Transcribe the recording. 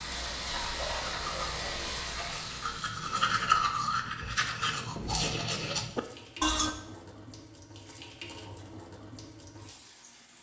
(no speech)